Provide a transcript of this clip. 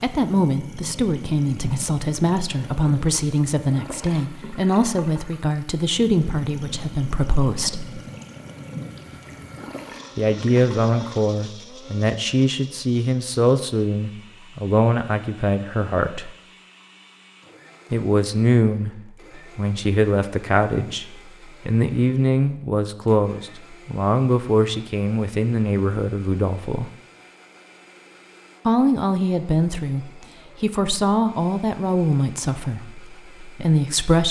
At that moment, the steward came in to consult his master upon the proceedings of the next day, and also with regard to the shooting party which had been proposed. The idea of Valancourt, and that she should see him so soon, alone occupied her heart. It was noon when she had left the cottage, and the evening was closed long before she came within the neighborhood of Udolpho. Recalling all he had been through, he foresaw all that Raoul might suffer, and the expression